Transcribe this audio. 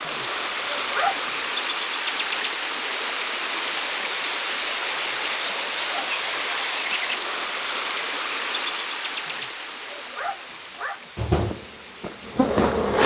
(no speech)